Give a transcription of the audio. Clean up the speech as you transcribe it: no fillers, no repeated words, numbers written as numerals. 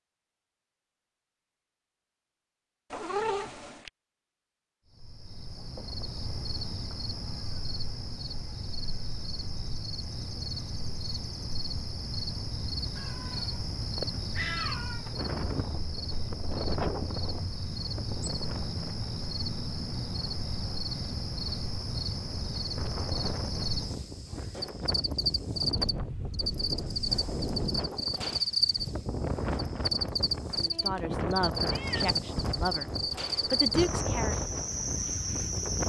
Daughter's love her rejection of the lover, but the Duke's character